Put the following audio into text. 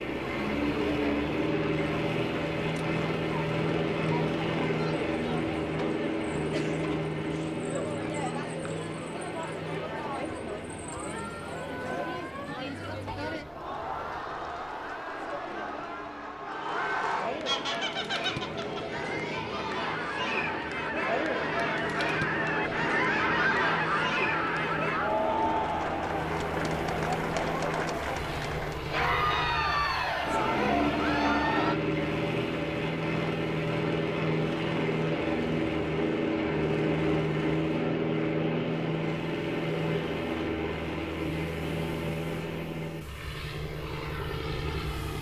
(no speech)